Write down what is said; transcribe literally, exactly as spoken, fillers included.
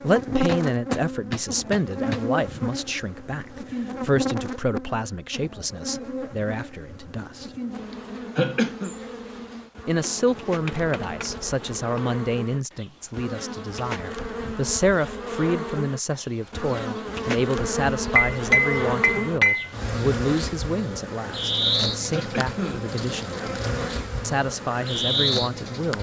Let pain and its effort be suspended, and life must shrink back, first into protoplasmic shapelessness, thereafter into dust. In a silkworm paradise, such as our mundane instincts lead us to desire, the seraph, freed from the necessity of toil, and able to satisfy his every want at will, would lose his wings at last, and sink back to the condition. Satisfy his every want at will,